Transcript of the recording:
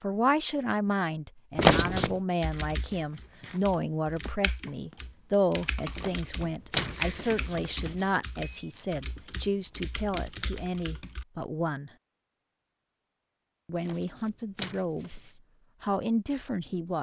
For why should I mind an honorable man like him knowing what oppressed me, though, as things went, I certainly should not, as he said, choose to tell it to any but one. When we hunted the robe, how indifferent he was.